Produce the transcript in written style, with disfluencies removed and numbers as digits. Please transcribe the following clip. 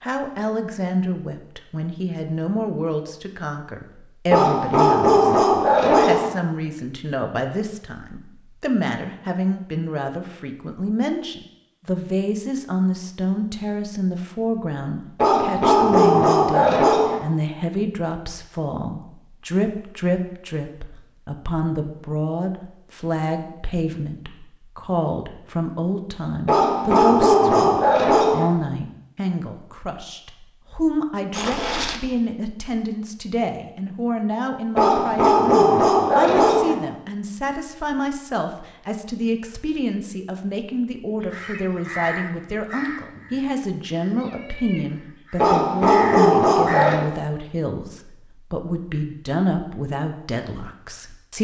How Alexander wept when he had no more worlds to conquer, everybody knows, or has some reason to know by this time, the matter having been rather frequently mentioned. The vases on the stone terrace in the foreground catch the rain all day, and the heavy drops fall, drip, drip, drip, upon the broad flagged pavement, called from old time the Ghost's Walk. All night Hengel crushed, whom I directed to be in attendance to-day, and who are now in my private room. I must see them, and satisfy myself as to the expediency of making the order for their residing with their uncle. He has a general opinion that the world might get on without Hills, but would be done up without Dedlocks.